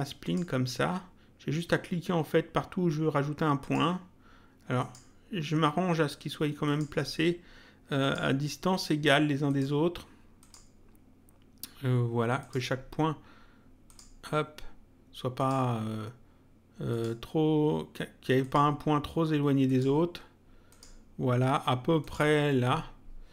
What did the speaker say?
spline comme ça. J'ai juste à cliquer en fait partout où je veux rajouter un point. Alors, je m'arrange à ce qu'ils soient quand même placés à distance égale les uns des autres. Voilà, que chaque point, hop, soit pas trop, qu'il n'y ait pas un point trop éloigné des autres. Voilà, à peu près là.